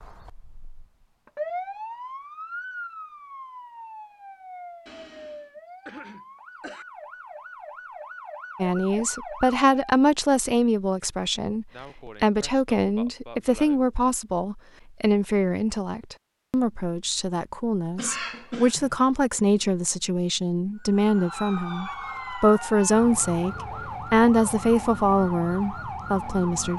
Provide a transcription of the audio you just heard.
Annie's, but had a much less amiable expression, and betokened, if the thing were possible, an inferior intellect. Some reproach to that coolness, which the complex nature of the situation demanded from him, both for his own sake, and as the faithful follower of plain Mr.